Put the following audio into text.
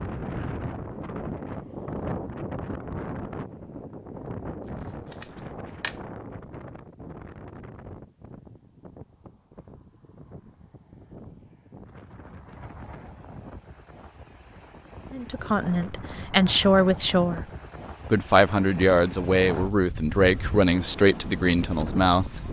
To continent, and shore with shore. Good 500 yards away were Ruth and Drake, running straight to the green tunnel's mouth.